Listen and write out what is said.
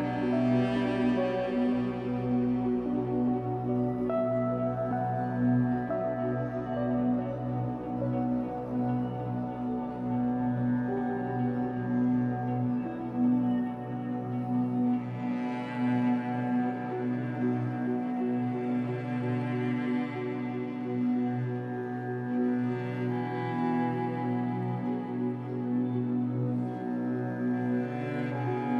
(no speech)